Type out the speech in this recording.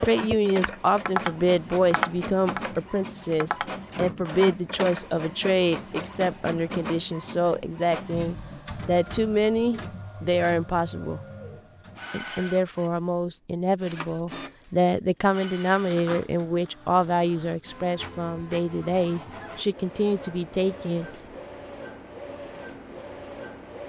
Trade unions often forbid boys to become apprentices and forbid the choice of a trade except under conditions so exacting that to many they are impossible, and therefore almost inevitable that the common denominator in which all values are expressed from day to day should continue to be taken